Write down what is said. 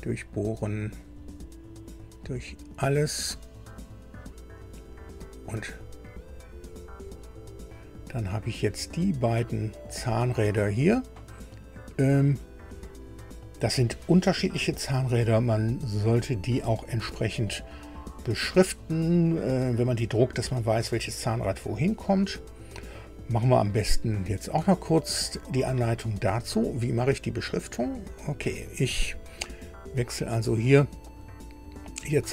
durchbohren, durch alles, und dann habe ich jetzt die beiden Zahnräder hier. Das sind unterschiedliche Zahnräder, man sollte die auch entsprechend beschriften, wenn man die druckt, dass man weiß, welches Zahnrad wohin kommt. Machen wir am besten jetzt auch noch kurz die Anleitung dazu. Wie mache ich die Beschriftung? Okay, ich wechsle also hier jetzt